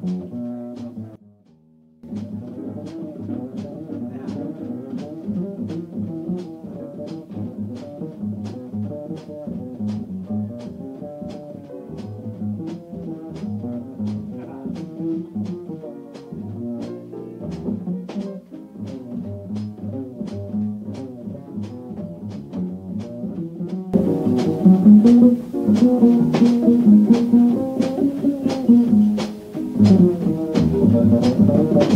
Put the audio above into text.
(no speech)